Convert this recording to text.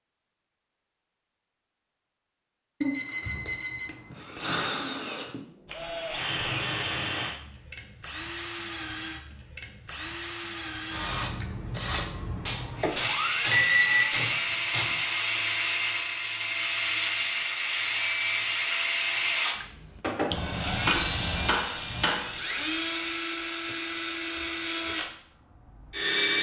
(no speech)